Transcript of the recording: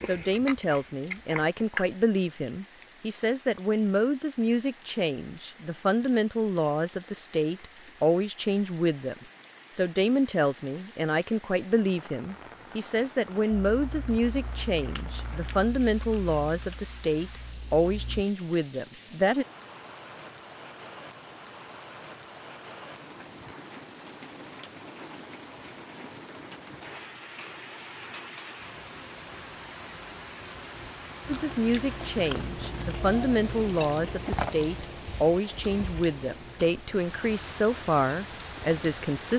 So Damon tells me, and I can quite believe him, he says that when modes of music change, the fundamental laws of the state always change with them. So Damon tells me, and I can quite believe him, he says that when modes of music change, the fundamental laws of the state always change with them. That is of music change, the fundamental laws of the state always change with them. State to increase so far as is consistent